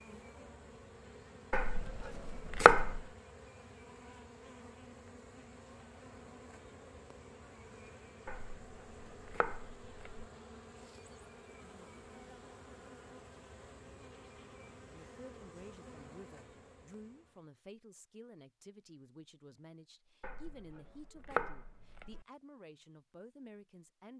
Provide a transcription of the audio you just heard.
From the fatal skill and activity with which it was managed, even in the heat of battle, the admiration of both Americans and